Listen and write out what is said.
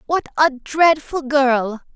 What a dreadful girl!